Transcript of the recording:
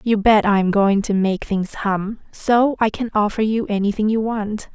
You bet I'm going to make things hum, so I can offer you anything you want.